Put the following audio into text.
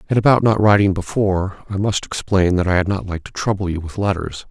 And about not writing before, I must explain that I had not liked to trouble you with letters.